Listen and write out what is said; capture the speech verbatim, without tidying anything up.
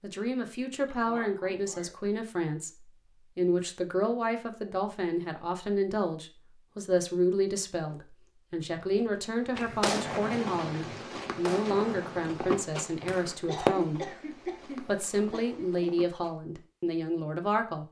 a dream of future power and greatness as Queen of France, in which the girl wife of the Dauphin had often indulged, was thus rudely dispelled, and Jacqueline returned to her father's court in Holland, no longer crowned princess and heiress to a throne, but simply Lady of Holland, and the young Lord of Arkell.